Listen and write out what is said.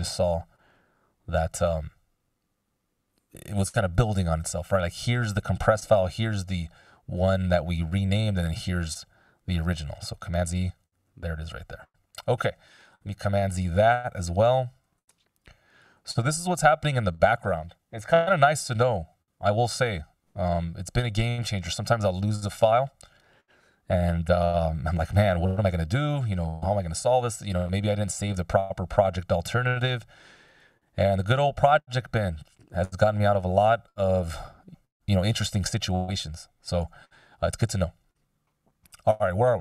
saw that it was kind of building on itself, right? Like, here's the compressed file, here's the one that we renamed, and then here's the original. So Command Z, there it is right there. Okay, let me Command Z that as well. So this is what's happening in the background. It's kind of nice to know, I will say. It's been a game changer. Sometimes I'll lose a file, and I'm like, man, what am I going to do? You know, how am I going to solve this? You know, maybe I didn't save the proper project alternative. And the good old project bin has gotten me out of a lot of, you know, interesting situations. So it's good to know. All right, where are we?